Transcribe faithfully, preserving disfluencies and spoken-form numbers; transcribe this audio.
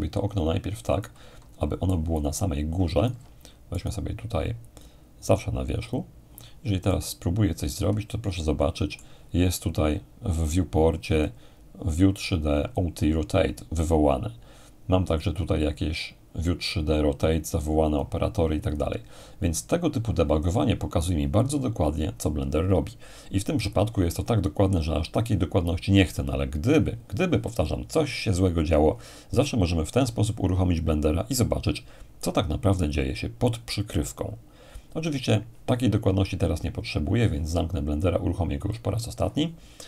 I to okno najpierw tak, aby ono było na samej górze. Weźmy sobie tutaj zawsze na wierzchu. Jeżeli teraz spróbuję coś zrobić, to proszę zobaczyć, jest tutaj w viewporcie View trzy D O T Rotate wywołane. Mam także tutaj jakieś View trzy D Rotate, zawołane operatory i tak dalej. Więc tego typu debugowanie pokazuje mi bardzo dokładnie, co Blender robi. I w tym przypadku jest to tak dokładne, że aż takiej dokładności nie chcę, no ale gdyby, gdyby, powtarzam, coś się złego działo, zawsze możemy w ten sposób uruchomić Blendera i zobaczyć, co tak naprawdę dzieje się pod przykrywką. Oczywiście takiej dokładności teraz nie potrzebuję, więc zamknę Blendera, uruchomię go już po raz ostatni.